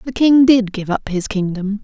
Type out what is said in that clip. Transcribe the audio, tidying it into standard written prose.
The king did give up his kingdom,